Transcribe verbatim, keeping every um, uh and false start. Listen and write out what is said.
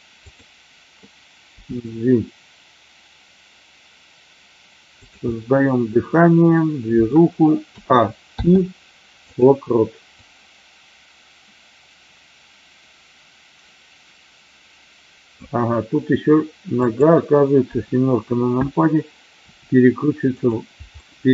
Создаем дыханием движуху А и локрот. Ага, тут еще нога, оказывается, семерка на нампаде перекручивается